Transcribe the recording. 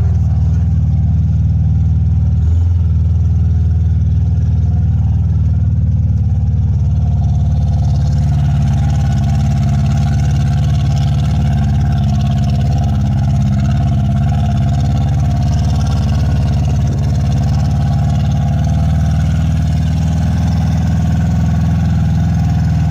(no speech)